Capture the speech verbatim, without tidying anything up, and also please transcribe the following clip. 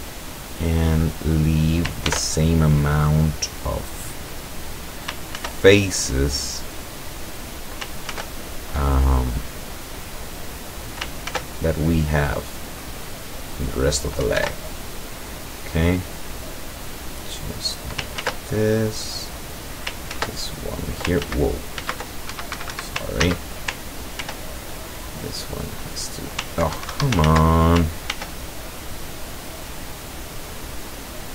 and leave the same amount of faces um, that we have in the rest of the leg. Okay, just like this. This one here. Whoa, sorry. This one has to. Oh, come on.